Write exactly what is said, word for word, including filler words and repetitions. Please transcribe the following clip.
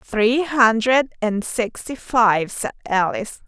three hundred sixty-five, said Alice.